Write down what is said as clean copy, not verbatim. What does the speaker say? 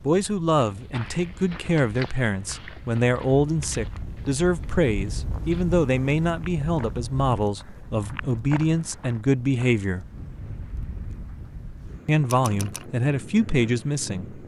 Boys who love and take good care of their parents when they are old and sick deserve praise, even though they may not be held up as models of obedience and good behavior. And volume that had a few pages missing.